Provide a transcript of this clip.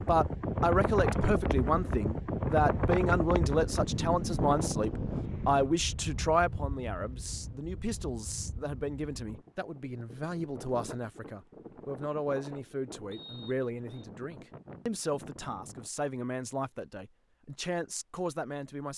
But I recollect perfectly one thing, that being unwilling to let such talents as mine sleep, I wished to try upon the Arabs the new pistols that had been given to me. That would be invaluable to us in Africa, who have not always any food to eat and rarely anything to drink. Himself the task of saving a man's life that day, and chance caused that man to be my